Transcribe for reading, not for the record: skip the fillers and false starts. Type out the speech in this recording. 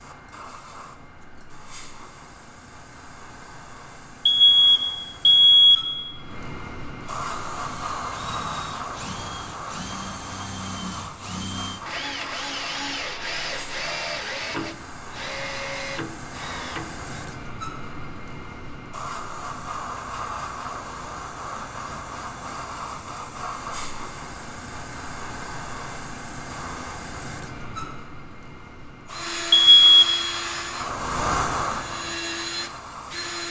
(no speech)